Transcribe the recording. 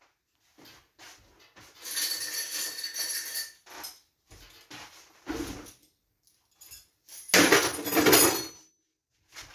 (no speech)